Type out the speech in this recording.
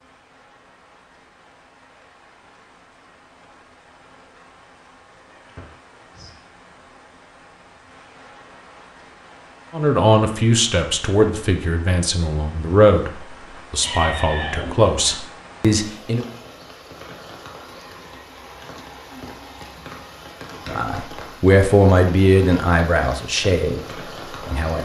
Wandered on a few steps toward the figure advancing along the road. The spy followed her close. Wherefore my beard and eyebrows are shaved, and how I